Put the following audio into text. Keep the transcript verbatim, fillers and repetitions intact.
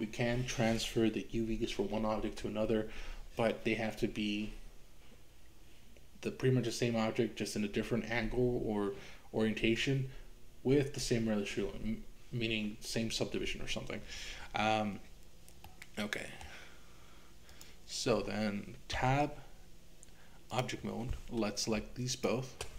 We can transfer the U Vs from one object to another, but they have to be the pretty much the same object, just in a different angle or orientation with the same relative, meaning same subdivision or something. Um, okay. So then tab object mode, let's select these both.